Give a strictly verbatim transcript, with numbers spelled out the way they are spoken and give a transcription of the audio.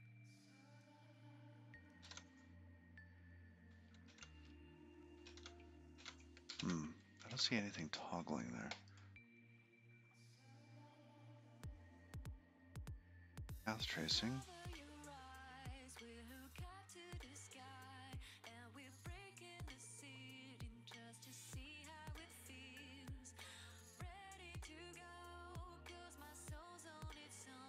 Hmm, I don't see anything toggling there. Path tracing.